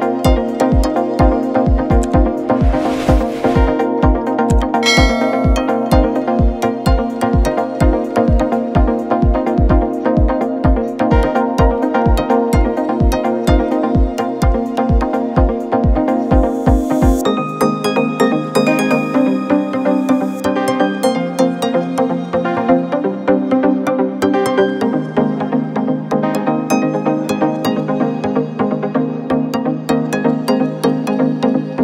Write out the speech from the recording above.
(no speech)